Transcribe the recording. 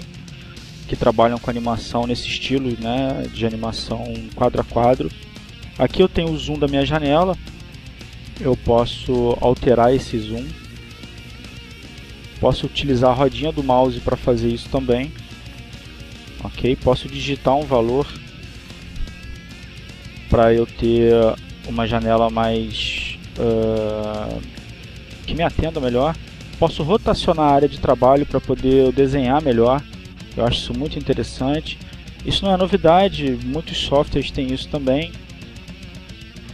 que trabalham com animação nesse estilo, né, de animação quadro a quadro. Aqui eu tenho o zoom da minha janela, eu posso alterar esse zoom, posso utilizar a rodinha do mouse para fazer isso também. Ok, posso digitar um valor para eu ter uma janela mais que me atenda melhor. Posso rotacionar a área de trabalho para poder desenhar melhor. Eu acho isso muito interessante. Isso não é novidade, muitos softwares têm isso também.